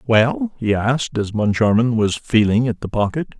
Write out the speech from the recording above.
"Well?" he asked, as Moncharmin was feeling at the pocket.